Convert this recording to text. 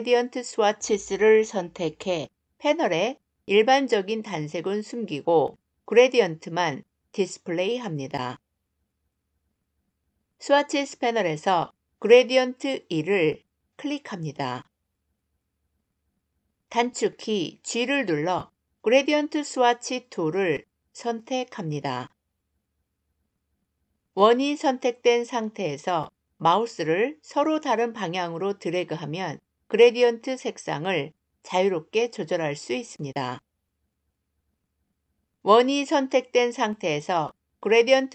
그레디언트 스와치스를 선택해 패널에 일반적인 단색은 숨기고 그레디언트만 디스플레이합니다. 스와치스 패널에서 그레디언트 2를 클릭합니다. 단축키 G를 눌러 그레디언트 스와치 2를 선택합니다. 원이 선택된 상태에서 마우스를 서로 다른 방향으로 드래그하면 그레디언트 색상을 자유롭게 조절할 수 있습니다. 원이 선택된 상태에서 그레디언트